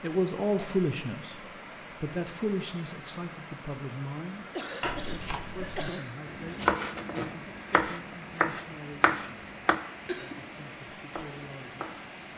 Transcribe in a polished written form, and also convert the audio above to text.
It was all foolishness, but that foolishness excited the public mind. First time, international relation, like a sense of superiority.